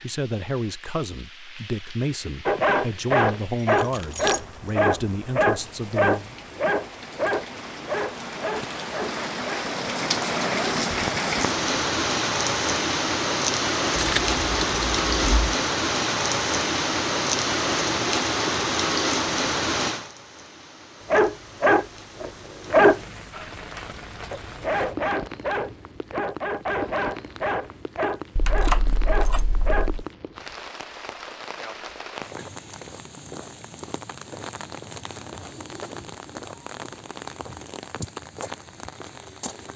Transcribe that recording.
He said that Harry's cousin, Dick Mason, had joined the Home Guards, raised in the interests of the war.